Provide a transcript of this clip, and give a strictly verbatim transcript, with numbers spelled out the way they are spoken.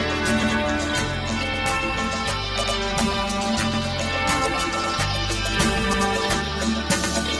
(no speech)